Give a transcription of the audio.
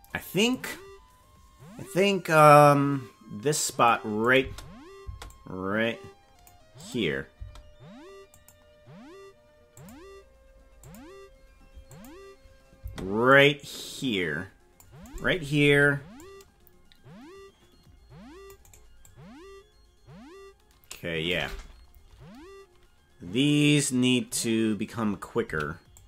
I think this spot right here. Right here. Right here. Okay, yeah. These need to become quicker.